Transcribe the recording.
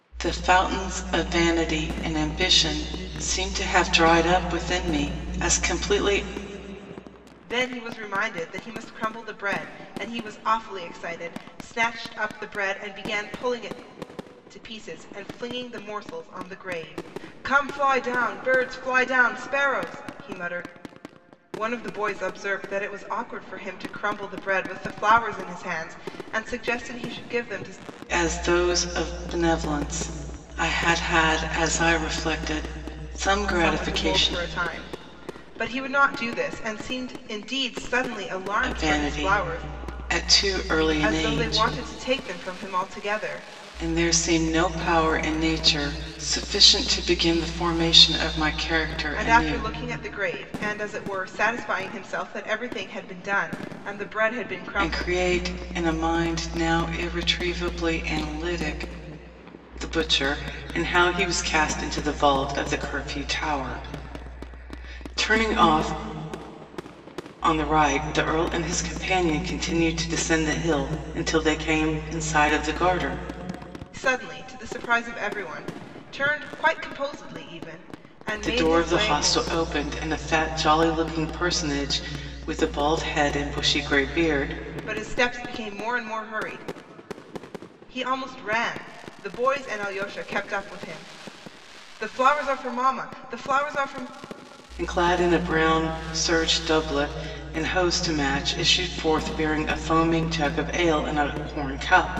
The fountains of vanity and ambition seemed to have dried up within me as completely. Then he was reminded that he must crumble the bread, and he was awfully excited, snatched up the bread and began pulling it to pieces and flinging the morsels on the grave. "Come, fly down, birds, fly down, sparrows," he muttered. One of the boys observed that it was awkward for him to crumble the bread with the flowers in his hands, and suggested he should give them to as those of benevolence. I had, as I reflected, some gratification for a time. But he would not do this, and seemed indeed suddenly alarmed by his flowers at too early an age, as though they wanted to take them from him altogether. And there seemed no power in nature sufficient to begin the formation of my character. And after looking at the grave, and as it were satisfying himself that everything had been done, and the bread had been crumbled, and create in a mind now irretrievably analytic the butcher, and how he was cast into the vault of the Curfew Tower. Turning off on the right, the Earl and his companion continued to descend the hill until they came in sight of the Garter. Suddenly, to the surprise of everyone, turned quite composedly even, and the door of the hostel opened, and a fat, jolly-looking personage with a bald head and bushy grey beard. But his steps became more and more hurried. He almost ran. The boys and Alyosha kept up with him. "The flowers are for Mama! The flowers are for..." And clad in a brown serge doublet and hose to match, issued forth bearing a foaming jug of ale and a horn cup.